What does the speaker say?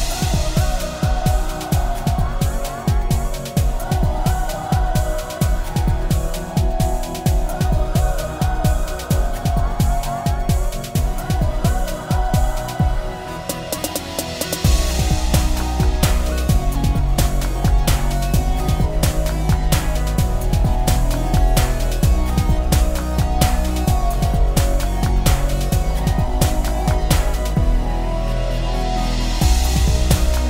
(no speech)